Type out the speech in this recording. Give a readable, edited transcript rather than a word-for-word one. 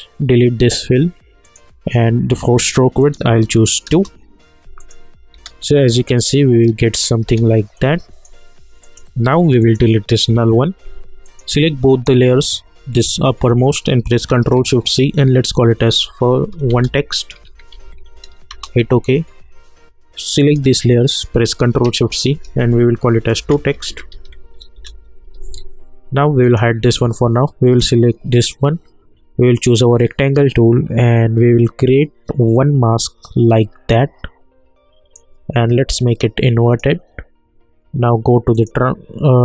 delete this fill, and the for stroke width I'll choose 2. So as you can see, we will get something like that. Now we will delete this null one. Select both the layers, this uppermost, and press Ctrl+Shift+C, and let's call it as for one text. Hit OK. Select these layers, press Ctrl+Shift+C, and we will call it as 2 text. Now we will hide this one for now. We will select this one. We will choose our rectangle tool and we will create one mask like that, and let's make it inverted. Now go to the